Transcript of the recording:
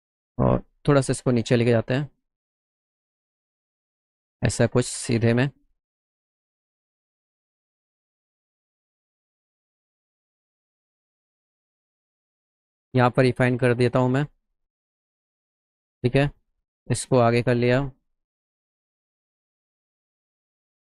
और थोड़ा सा इसको नीचे लेके जाते हैं, ऐसा कुछ सीधे में। यहाँ पर रिफाइन कर देता हूँ मैं, ठीक है। इसको आगे कर लिया,